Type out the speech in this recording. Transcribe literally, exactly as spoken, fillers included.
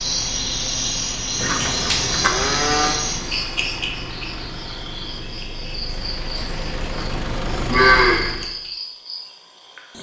(no speech)